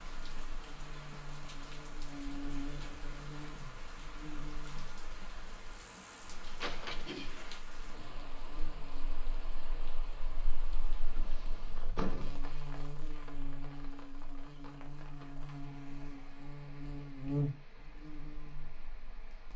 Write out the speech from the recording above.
(no speech)